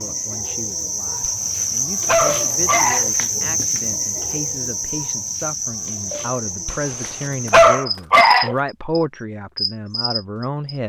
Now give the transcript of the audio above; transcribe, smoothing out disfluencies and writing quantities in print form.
when she was alive. And you can take obituaries and accidents and cases of patient suffering in out of the Presbyterian Observer and write poetry after them out of her own head.